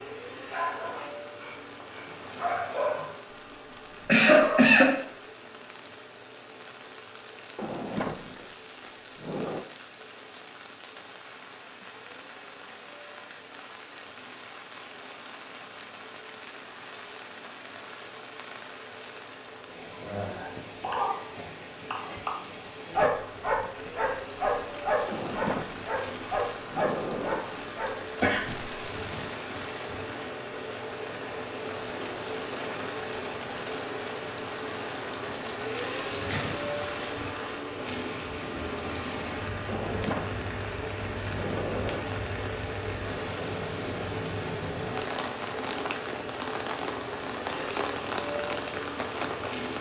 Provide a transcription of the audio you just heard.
(no speech)